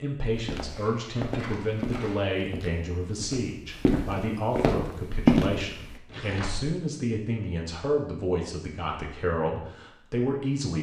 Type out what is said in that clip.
Impatience urged him to prevent the delay and danger of a siege by the offer of capitulation, and as soon as the Athenians heard the voice of the Gothic herald, they were easily